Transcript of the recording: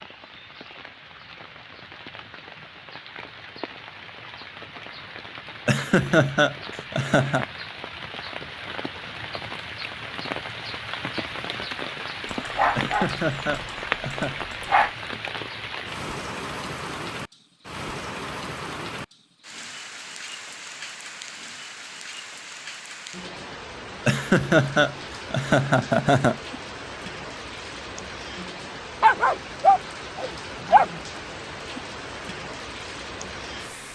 (no speech)